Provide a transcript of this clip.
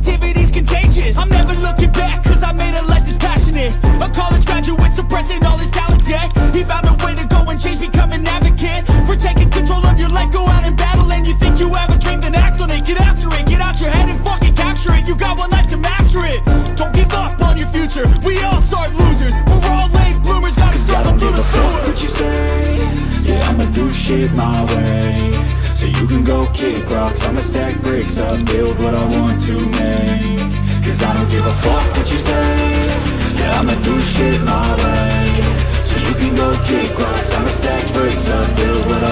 Negativity's contagious. I'm never looking back, cause I made a life that's passionate. A college graduate suppressing all his talents, yeah. He found a way to go and change, become an advocate for taking control of your life. Go out and battle, and you think you have a dream, then act on it. Get after it, get out your head and fucking capture it. You got one life to master it. Don't give up on your future. We all start losers. We're all late bloomers, gotta struggle through the sewer. What you say? Yeah, I'ma do shit my way. So you can go kick rocks, I'ma stack bricks up, build what I want to make. Cause I don't give a fuck what you say. Yeah, I'ma do shit my way. So you can go kick rocks, I'ma stack bricks up, build what I